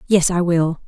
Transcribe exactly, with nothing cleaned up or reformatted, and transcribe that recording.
Yes, I will.